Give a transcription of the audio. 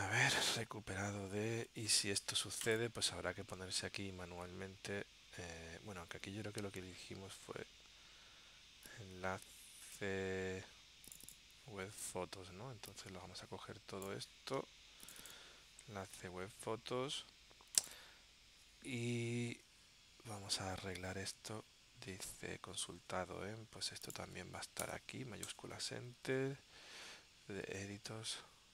A ver, recuperado de... Y si esto sucede, pues habrá que ponerse aquí manualmente. Bueno, aunque aquí yo creo que lo que dijimos fue enlace web fotos, ¿no? Entonces lo vamos a coger todo esto, enlace web fotos, y vamos a arreglar esto. Dice consultado, pues esto también va a estar aquí, mayúsculas enter, de editors.